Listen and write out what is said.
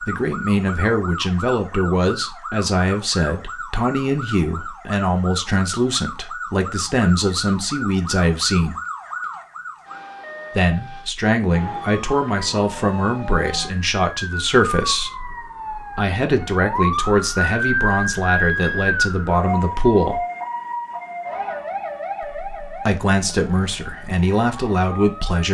The great mane of hair which enveloped her was, as I have said, tawny in hue and almost translucent, like the stems of some seaweeds I have seen. Then, strangling, I tore myself from her embrace and shot to the surface. I headed directly towards the heavy bronze ladder that led to the bottom of the pool. I glanced at Mercer, and he laughed aloud with pleasure.